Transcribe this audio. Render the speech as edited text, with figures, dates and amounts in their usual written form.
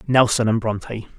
Nelson and Bronte.